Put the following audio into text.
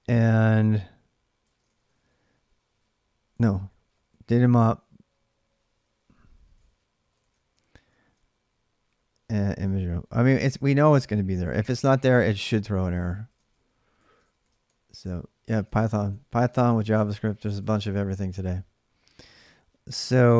and no, data mop and image row. I mean, we know it's going to be there. If it's not there, it should throw an error. So yeah, Python with JavaScript. There's a bunch of everything today. So